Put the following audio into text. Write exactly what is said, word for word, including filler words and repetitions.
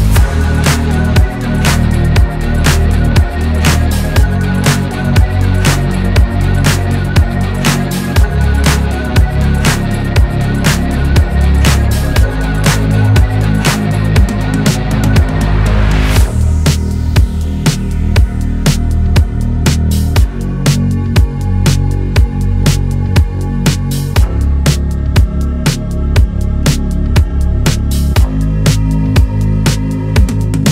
(no speech)